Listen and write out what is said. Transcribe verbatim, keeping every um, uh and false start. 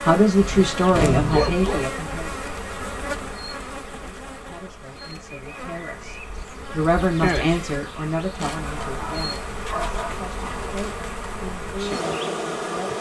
How does the true story of Hypatia compare to considered careless? The Reverend must answer or never tell an untruth.